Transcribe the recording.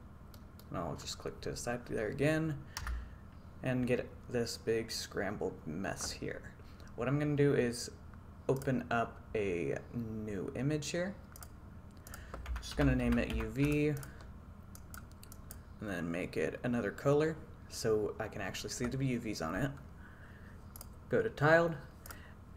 And I'll just click to select there again and get this big scrambled mess here. What I'm going to do is open up a new image here. Just going to name it UV and then make it another color so I can actually see the UVs on it. Go to tiled,